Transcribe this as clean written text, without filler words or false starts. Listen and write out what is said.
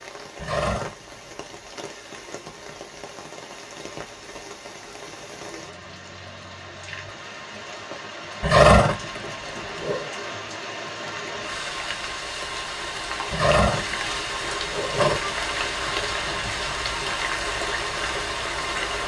(no speech)